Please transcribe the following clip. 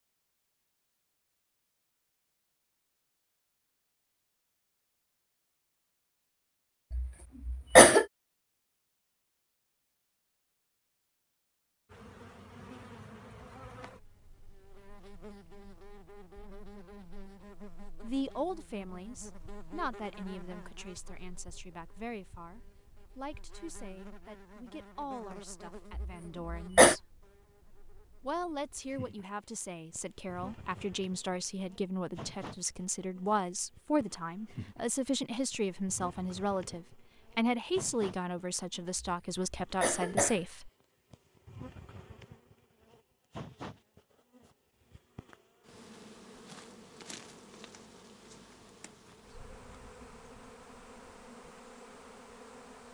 The old families, not that any of them could trace their ancestry back very far, liked to say that we get all our stuff at Van Doren's. Well, let's hear what you have to say, said Carol, after James Darcy had given what the detectives considered was, for the time, a sufficient history of himself and his relative, and had hastily gone over such of the stock as was kept outside the safe.